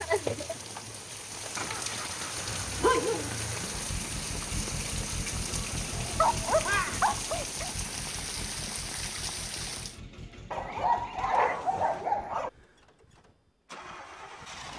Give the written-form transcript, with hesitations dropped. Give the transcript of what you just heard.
(no speech)